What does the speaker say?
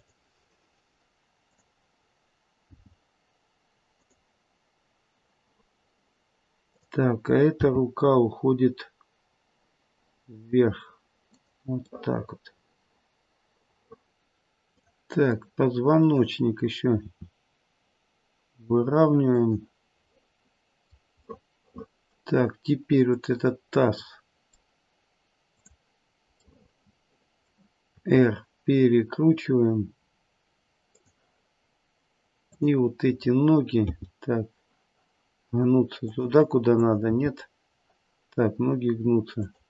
Так, а эта рука уходит вверх. Вот так вот. Так, позвоночник еще выравниваем. Так, теперь вот этот таз. R перекручиваем. И вот эти ноги. Так. Гнутся туда, куда надо, нет. Так, ноги гнутся.